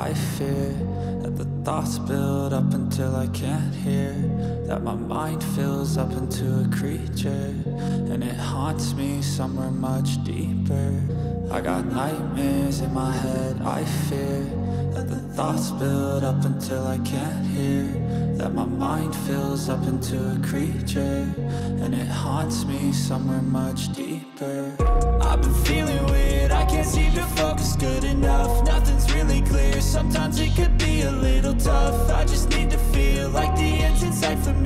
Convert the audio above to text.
I fear that the thoughts build up until I can't hear, that my mind fills up into a creature, and it haunts me somewhere much deeper. I got nightmares in my head. I fear that the thoughts build up until I can't hear, that my mind fills up into a creature, and it haunts me somewhere much deeper. I've been feeling weird, I can't seem to focus good enough. Nothing's really clear, sometimes it could be a little tough. I just need to feel like the end's in sight for me.